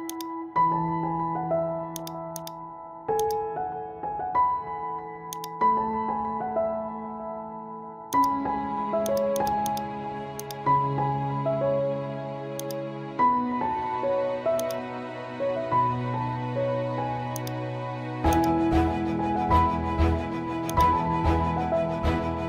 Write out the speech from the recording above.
(no speech)